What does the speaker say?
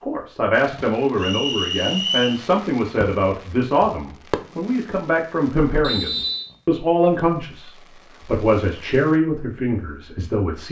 course, I've asked them over and over again, and something was said about this autumn, when we had come back from Pimperingham. It was all unconscious, but was as chary with her fingers as though it